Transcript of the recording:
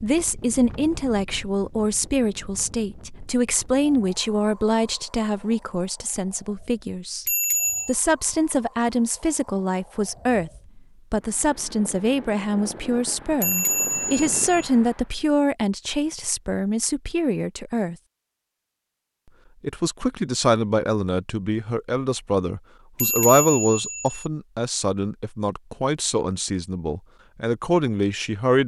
This is an intellectual or spiritual state, to explain which you are obliged to have recourse to sensible figures. The substance of Adam's physical life was earth, but the substance of Abraham was pure sperm. It is certain that the pure and chaste sperm is superior to earth. It was quickly decided by Eleanor to be her eldest brother, whose arrival was often as sudden, if not quite so unseasonable, and accordingly she hurried